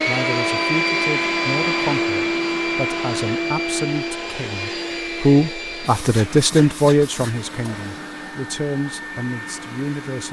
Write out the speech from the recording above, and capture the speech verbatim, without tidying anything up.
neither as a fugitive nor a conqueror, but as an absolute king, who, after a distant voyage from his kingdom, returns amidst universal